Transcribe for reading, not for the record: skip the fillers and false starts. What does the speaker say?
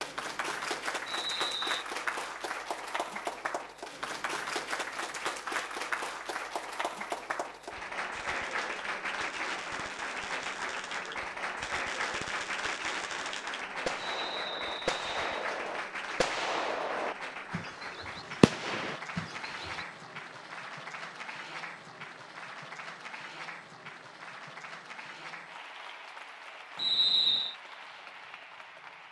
(no speech)